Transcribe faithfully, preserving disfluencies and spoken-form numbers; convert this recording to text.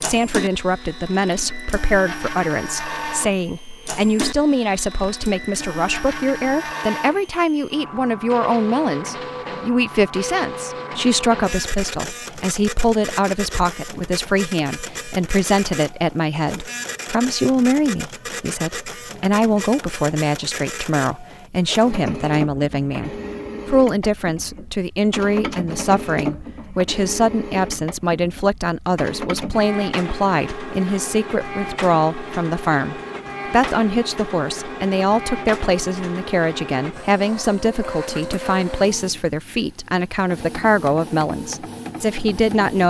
Sanford interrupted the menace prepared for utterance, saying, "And you still mean, I suppose, to make Mister Rushbrook your heir? Then every time you eat one of your own melons, you eat fifty cents. She struck up his pistol as he pulled it out of his pocket with his free hand and presented it at my head. "Promise you will marry me," he said, "and I will go before the magistrate tomorrow and show him that I am a living man." Cruel indifference to the injury and the suffering which his sudden absence might inflict on others was plainly implied in his secret withdrawal from the farm. Beth unhitched the horse, and they all took their places in the carriage again, having some difficulty to find places for their feet on account of the cargo of melons. As if he did not know